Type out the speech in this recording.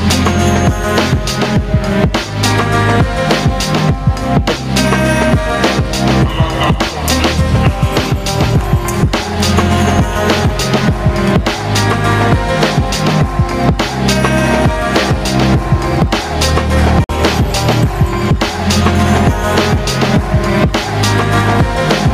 (no speech)